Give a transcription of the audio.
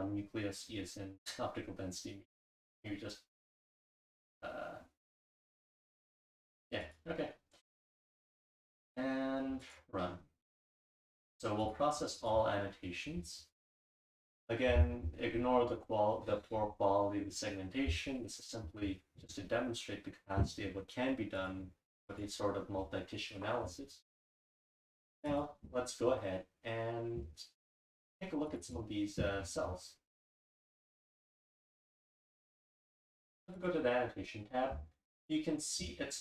nucleus is in optical density. You just yeah, okay. And run. So we'll process all annotations. Again, ignore the poor quality of the segmentation. This is simply just to demonstrate the capacity of what can be done with a sort of multi-tissue analysis. Now, let's go ahead and take a look at some of these cells. Let's go to the annotation tab. You can see it's